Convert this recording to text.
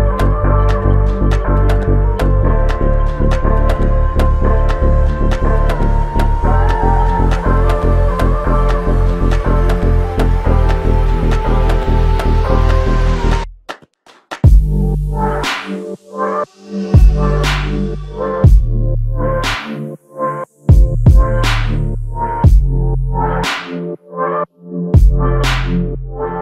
(no speech)